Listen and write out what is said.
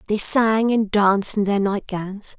They sang and danced in their nightgowns,